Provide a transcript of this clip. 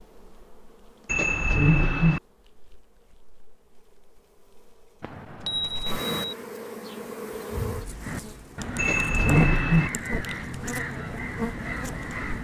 (no speech)